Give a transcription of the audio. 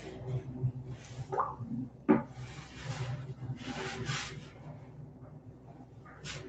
(no speech)